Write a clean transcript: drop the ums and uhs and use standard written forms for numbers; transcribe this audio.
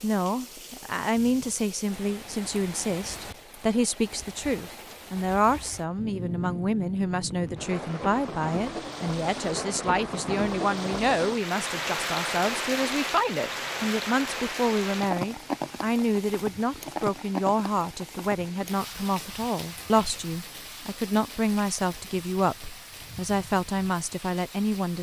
No, I mean to say simply, since you insist, that he speaks the truth. And there are some, even among women, who must know the truth and abide by it. And yet, as this life is the only one we know, we must adjust ourselves to it as we find it. And yet months before we were married, I knew that it would not have broken your heart if the wedding had not come off at all. Lost you, I could not bring myself to give you up, as I felt I must if I let anyone